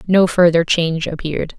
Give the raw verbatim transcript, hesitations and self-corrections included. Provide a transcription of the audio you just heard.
No further change appeared.